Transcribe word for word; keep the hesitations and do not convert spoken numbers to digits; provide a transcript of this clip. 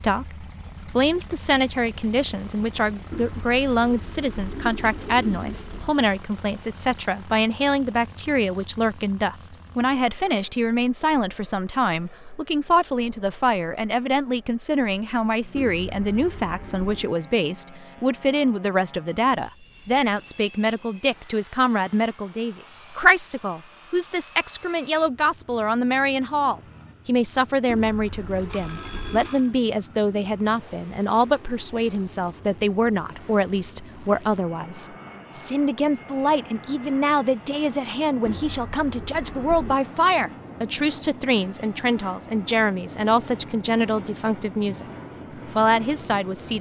Doc blames the sanitary conditions in which our gray-lunged citizens contract adenoids, pulmonary complaints, et cetera by inhaling the bacteria which lurk in dust. When I had finished, he remained silent for some time, looking thoughtfully into the fire and evidently considering how my theory and the new facts on which it was based would fit in with the rest of the data. Then outspake Medical Dick to his comrade Medical Davy. "Christicle! Who's this excrement yellow gospeler on the Marion Hall? He may suffer their memory to grow dim. Let them be as though they had not been, and all but persuade himself that they were not, or at least were otherwise. Sinned against the light, and even now the day is at hand when he shall come to judge the world by fire." A truce to Threens and Trentals and Jeremys and all such congenital defunctive music. While at his side was seated